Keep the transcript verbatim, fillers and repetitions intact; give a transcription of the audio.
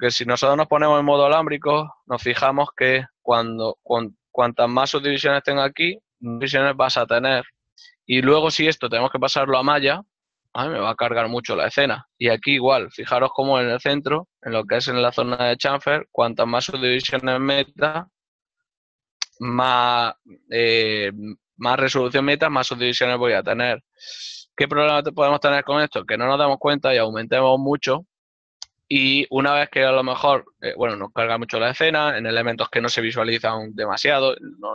Porque si nosotros nos ponemos en modo alámbrico, nos fijamos que cuando cu cuantas más subdivisiones tenga aquí, subdivisiones vas a tener. Y luego si esto tenemos que pasarlo a malla, ay, me va a cargar mucho la escena. Y aquí igual, fijaros como en el centro, en lo que es en la zona de chamfer, cuantas más subdivisiones meta, más, eh, más resolución meta, más subdivisiones voy a tener. ¿Qué problema podemos tener con esto? Que no nos damos cuenta y aumentemos mucho. Y una vez que a lo mejor, eh, bueno, nos carga mucho la escena, en elementos que no se visualizan demasiado, no,